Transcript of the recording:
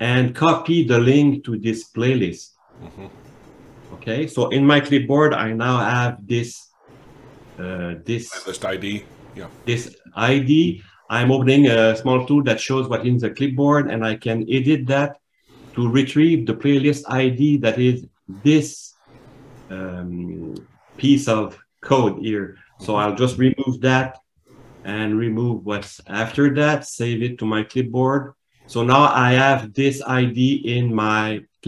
and copy the link to this playlist. Okay, so in my clipboard, I now have this playlist ID. Yeah. This ID. I'm opening a small tool that shows what is in the clipboard, and I can edit that to retrieve the playlist ID that is this piece of code here. So I'll just remove that and remove what's after that, save it to my clipboard. So now I have this ID in my